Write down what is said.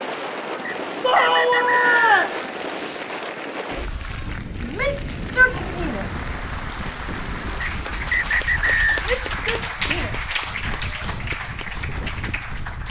Power! Mr. Peanut. Mr. Peanut.